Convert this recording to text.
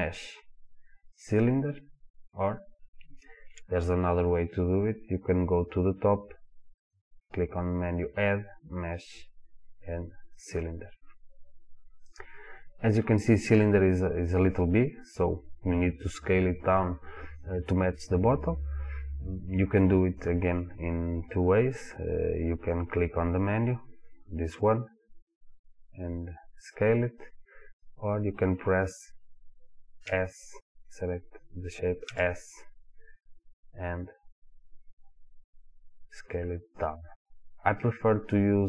dash cylinder, or there's another way to do it. You can go to the top, click on menu, add, mesh and cylinder. As you can see, cylinder is a little big, so we need to scale it down to match the bottle. You can do it again in two ways. You can click on the menu, this one, and scale it, or you can press S, select the shape S and scale it down. I prefer to use